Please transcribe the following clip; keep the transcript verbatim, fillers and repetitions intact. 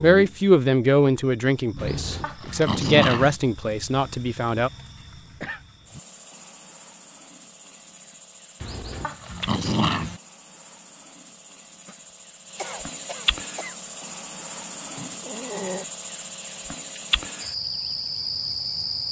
Very few of them go into a drinking place, except to get a resting place not to be found out.